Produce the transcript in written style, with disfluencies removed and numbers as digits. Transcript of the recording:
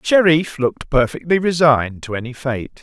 Sherif looked perfectly resigned to any fate.